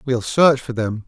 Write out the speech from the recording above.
We'll search for them